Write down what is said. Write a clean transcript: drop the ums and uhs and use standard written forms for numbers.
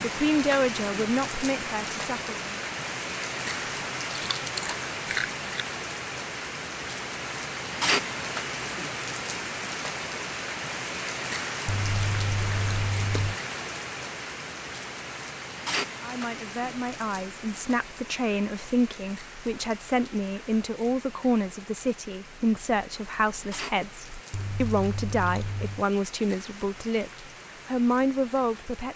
The Queen Dowager would not permit her to suffer them. I might avert my eyes and snap the train of thinking which had sent me into all the corners of the city in search of houseless heads. It would be wrong to die if one was too miserable to live. Her mind revolved perpetually.